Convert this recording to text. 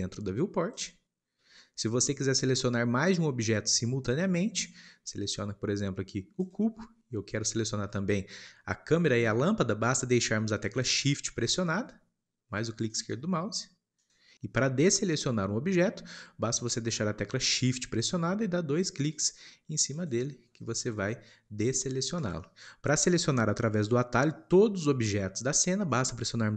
dentro da viewport. Se você quiser selecionar mais de um objeto simultaneamente, seleciona, por exemplo, aqui o cubo. Eu quero selecionar também a câmera e a lâmpada, basta deixarmos a tecla Shift pressionada, mais o clique esquerdo do mouse. E para desselecionar um objeto, basta você deixar a tecla Shift pressionada e dar 2 cliques em cima dele, que você vai desselecioná-lo. Para selecionar através do atalho todos os objetos da cena, basta pressionarmos